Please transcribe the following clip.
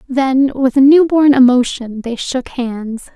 Then, with newborn emotion, they shook hands.